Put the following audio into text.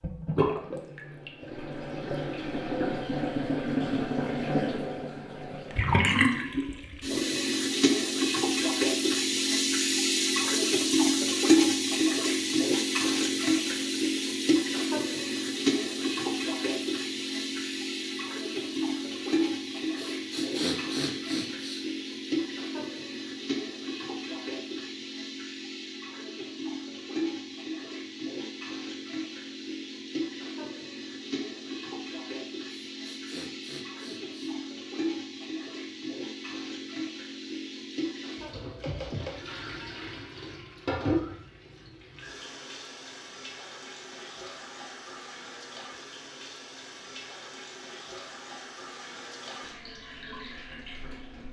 (no speech)